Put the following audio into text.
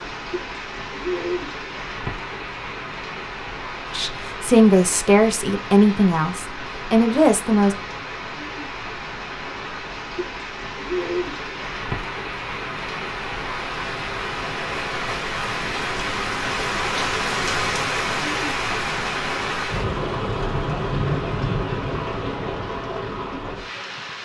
seeing they scarce eat anything else, and it is the most